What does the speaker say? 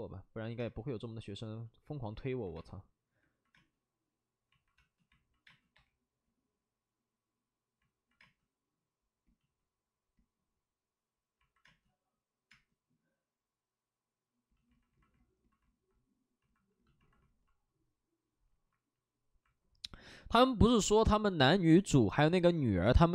吧，不然应该也不会有这么多学生疯狂推我。我操！他们不是说他们男女主还有那个女儿，他们